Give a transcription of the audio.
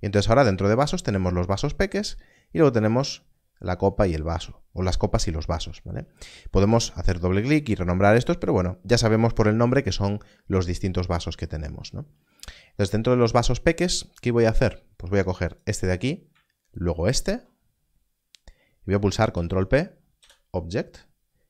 Y entonces ahora dentro de vasos tenemos los vasos peques y luego tenemos la copa y el vaso, o las copas y los vasos, ¿vale? Podemos hacer doble clic y renombrar estos, pero bueno, ya sabemos por el nombre que son los distintos vasos que tenemos, ¿no? Entonces dentro de los vasos peques, ¿qué voy a hacer? Pues voy a coger este de aquí, luego este, y voy a pulsar Control P, Object,